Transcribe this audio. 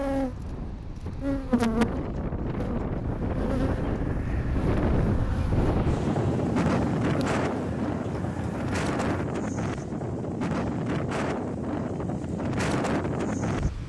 (no speech)